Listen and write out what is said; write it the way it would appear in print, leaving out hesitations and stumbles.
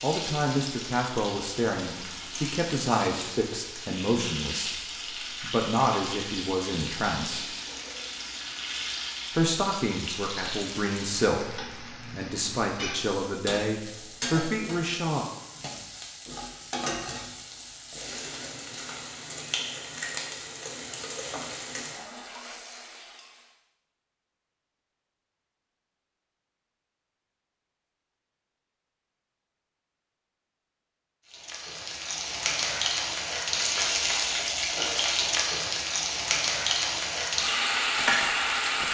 All the time Mr. Caswell was staring, he kept his eyes fixed and motionless, but not as if he was in a trance. Her stockings were apple green silk, and despite the chill of the day, her feet were shod.